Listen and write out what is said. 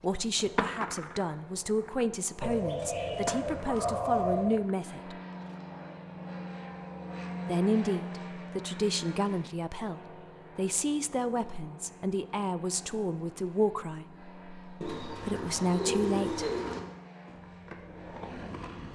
What he should perhaps have done was to acquaint his opponents that he proposed to follow a new method. Then indeed, the tradition gallantly upheld, they seized their weapons and the air was torn with the war cry. But it was now too late.